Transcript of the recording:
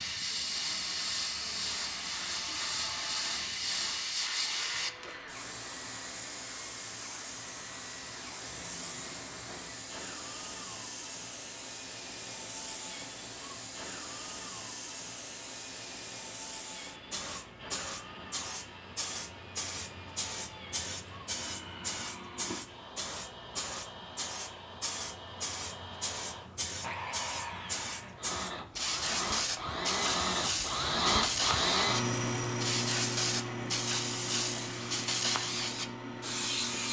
(no speech)